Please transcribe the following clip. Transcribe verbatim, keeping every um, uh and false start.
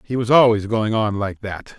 He was always going on like that.